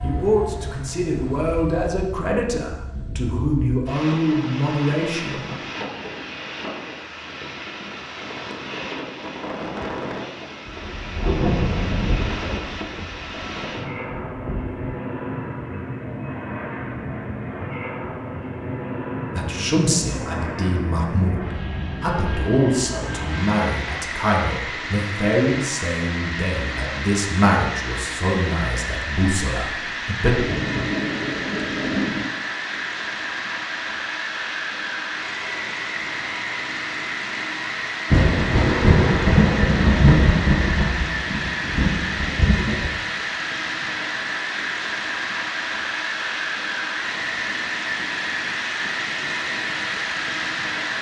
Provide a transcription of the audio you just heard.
You ought to consider the world as a creditor to whom you owe moderation. Shamsi ad-Din Mahmud happened also to marry at Cairo the very same day that this marriage was solemnized at Bussorah.